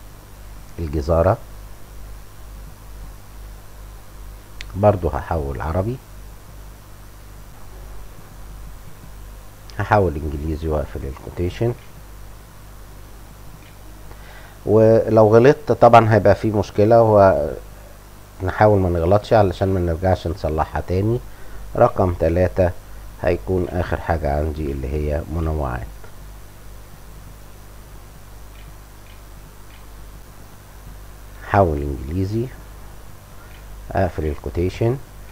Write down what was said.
الجزارة برضو هحول عربي، هحول انجليزي واقفل الكوتيشن. ولو غلطت طبعا هيبقى في مشكلة، نحاول ما نغلطش علشان ما نرجعش نصلحها تاني. رقم 3 هيكون اخر حاجة عندي اللي هي منوعات. حول انجليزي، اقفل الكوتيشن.